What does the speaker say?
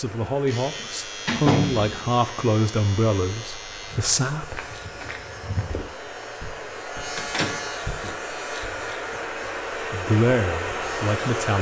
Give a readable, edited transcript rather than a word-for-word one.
of the hollyhocks hung like half-closed umbrellas. The sap glared like metallic